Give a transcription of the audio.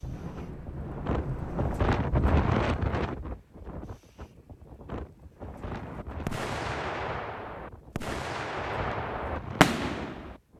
(no speech)